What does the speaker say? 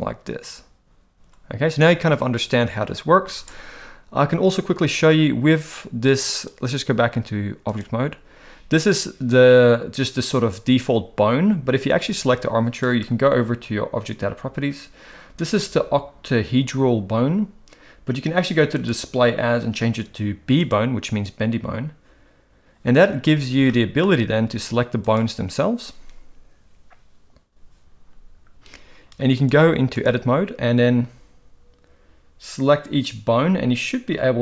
like this. Okay, so now you kind of understand how this works. I can also quickly show you with this, let's just go back into object mode. This is just the sort of default bone, but if you actually select the armature, you can go over to your object data properties. This is the octahedral bone, but you can actually go to the display as and change it to B bone, which means bendy bone. And that gives you the ability then to select the bones themselves. And you can go into edit mode and then select each bone, and you should be able